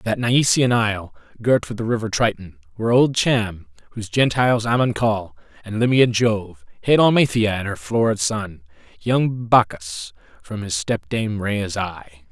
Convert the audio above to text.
that Nyseian isle, girt with the river Triton, where old Cham, whose Gentiles Ammon call, and Lymian Jove, hid Almathea and her florid son, young Bacchus, from his stepdame Rhea's eye.